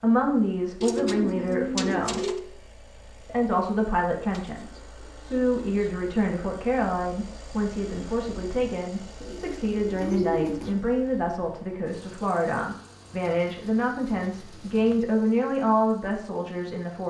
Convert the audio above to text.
Among these was the ringleader Fourneau, and also the pilot Trenchant, who, eager to return to Fort Caroline, whence he had been forcibly taken, succeeded during the night in bringing the vessel to the coast of Florida. Advantage the malcontents gained over nearly all the best soldiers in the fort.